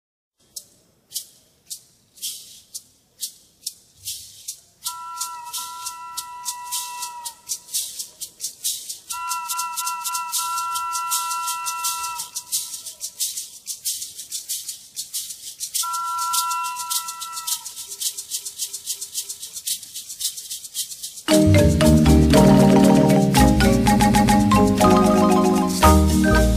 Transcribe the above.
(no speech)